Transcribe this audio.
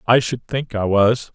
I should think I was.